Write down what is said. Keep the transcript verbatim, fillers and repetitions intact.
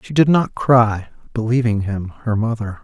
She did not cry, believing him her mother.